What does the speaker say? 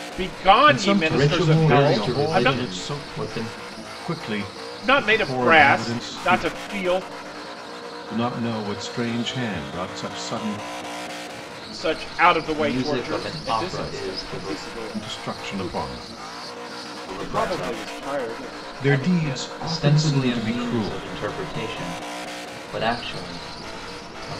Begone, ye ministers of hell! I'm not quickly. Not made of brass, not of steel. Do not know what strange hand brought such out-of-the-way torture and destruction upon them. He probably was tired. Their deeds ostensibly to be cruel interpretation, but actually a